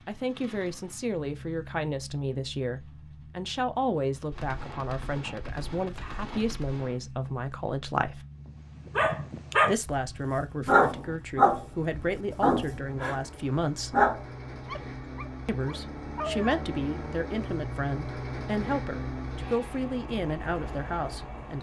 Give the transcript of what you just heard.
I thank you very sincerely for your kindness to me this year, and shall always look back upon our friendship as one of the happiest memories of my college life." This last remark referred to Gertrude, who had greatly altered during the last few months. Neighbors, she meant to be their intimate friend and helper, to go freely in and out of their house,